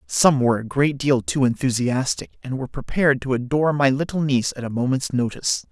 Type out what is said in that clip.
Some were a great deal too enthusiastic and were prepared to adore my little niece at a moment's notice.